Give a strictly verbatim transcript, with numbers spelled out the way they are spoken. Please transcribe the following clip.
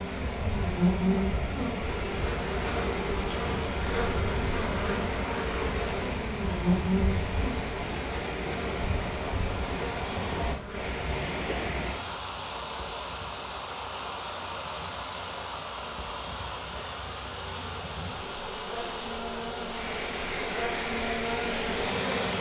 (no speech)